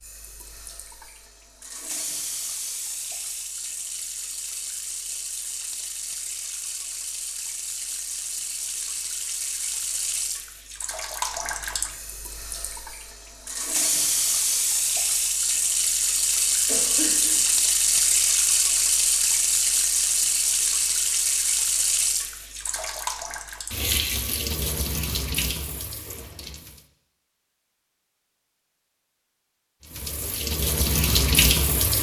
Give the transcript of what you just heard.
(no speech)